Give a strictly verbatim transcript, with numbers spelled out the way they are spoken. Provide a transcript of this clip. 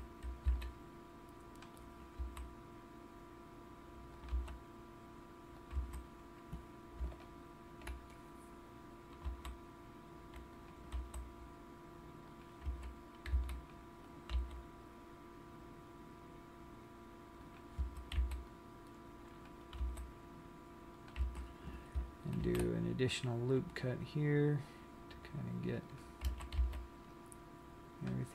Do an additional loop cut here to kind of get everything